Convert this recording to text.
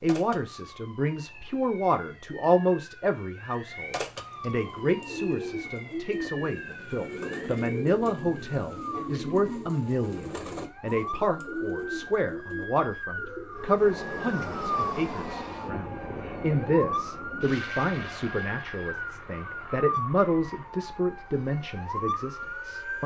A water system brings pure water to almost every household, and a great sewer system takes away the filth. The Manila Hotel is worth $1 million, and a park or square on the waterfront covers hundreds of acres of ground. In this, the refined supernaturalists think that it muddles disparate dimensions of existence.